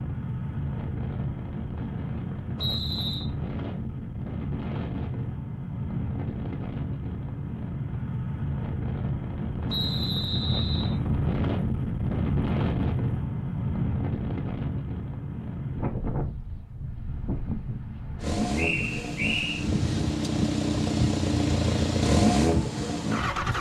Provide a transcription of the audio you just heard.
(no speech)